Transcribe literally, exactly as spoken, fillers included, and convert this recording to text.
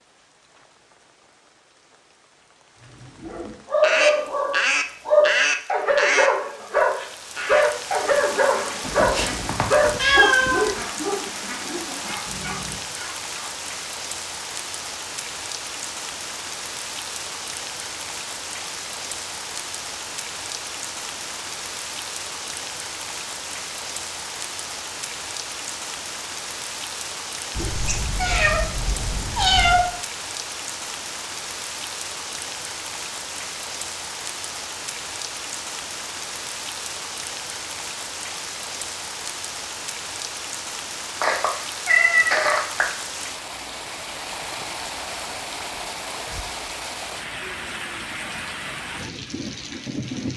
(no speech)